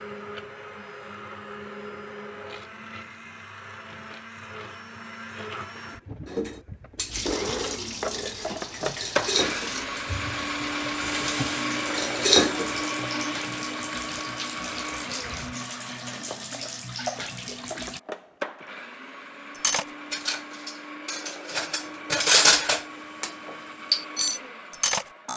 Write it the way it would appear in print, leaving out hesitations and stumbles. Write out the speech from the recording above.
(no speech)